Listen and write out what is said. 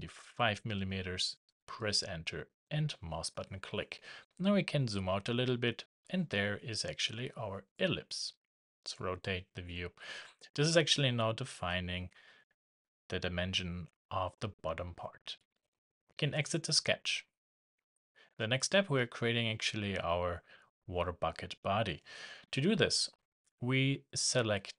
5 millimeters, press enter and mouse button click. Now we can zoom out a little bit and there is actually our ellipse. Let's rotate the view. This is actually now defining the dimension of the bottom part. We can exit the sketch. The next step, we're creating actually our water bucket body. To do this, we select